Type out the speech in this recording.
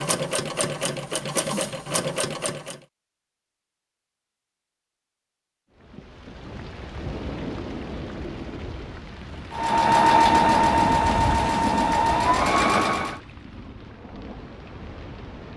(no speech)